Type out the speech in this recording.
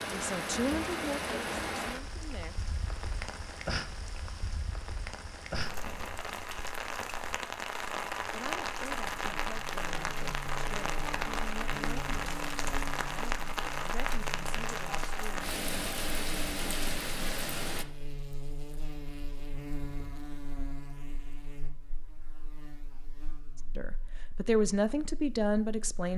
So 200 more from there. But there was nothing to be done but explain